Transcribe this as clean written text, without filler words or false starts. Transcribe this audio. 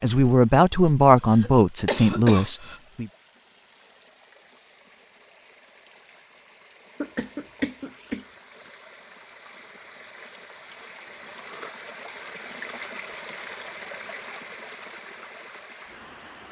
As we were about to embark on boats at St. Louis,